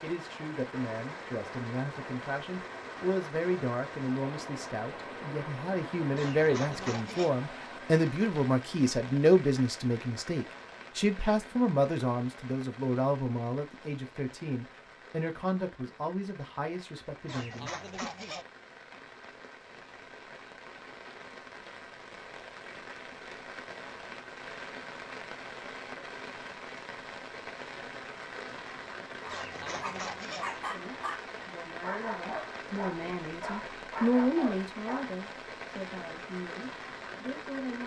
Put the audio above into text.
It is true that the man, dressed in the African fashion, was very dark and enormously stout, yet he had a human and very masculine form, and the beautiful Marquise had no business to make a mistake. She had passed from her mother's arms to those of Lord Albemarle at the age of 13, and her conduct was always of the highest respectability. No man eater. No woman eater either, said I.